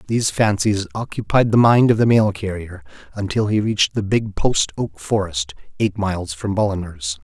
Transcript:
These fancies occupied the mind of the mail carrier until he reached the big post oak forest 8 miles from Bulliners.